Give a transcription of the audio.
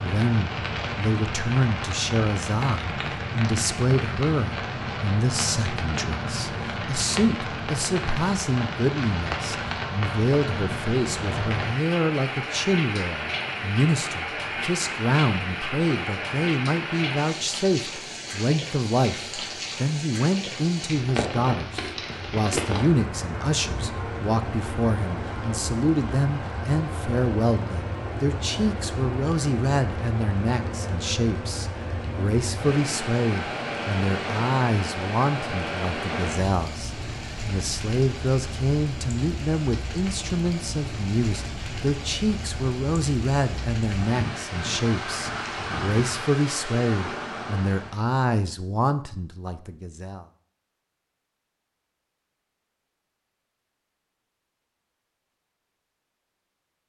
Then they returned to Scheherazade and displayed her in the second dress, a suit of surpassing goodliness, and veiled her face with her hair like a chin veil. The minister kissed ground and prayed that they might be vouchsafed length of life. Then he went into his daughters, whilst the eunuchs and ushers walked before him and saluted them and farewelled them. Their cheeks were rosy red, and their necks and shapes gracefully swayed, and their eyes wantoned like the gazelles. And the slave girls came to meet them with instruments of music. Their cheeks were rosy red, and their necks and shapes gracefully swayed, and their eyes wantoned like the gazelle.